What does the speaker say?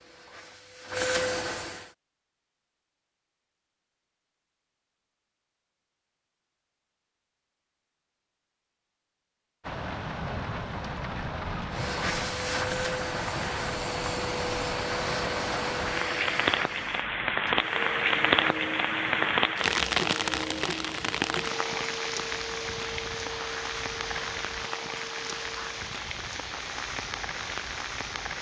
(no speech)